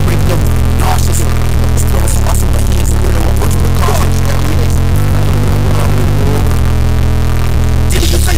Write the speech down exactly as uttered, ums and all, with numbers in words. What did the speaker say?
(no speech)